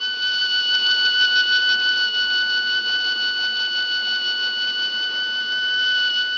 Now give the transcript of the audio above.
(no speech)